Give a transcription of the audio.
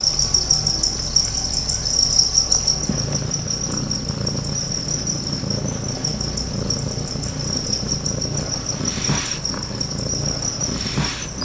(no speech)